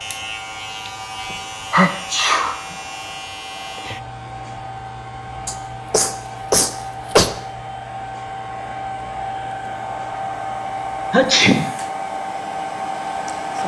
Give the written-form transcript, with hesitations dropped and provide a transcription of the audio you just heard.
(no speech)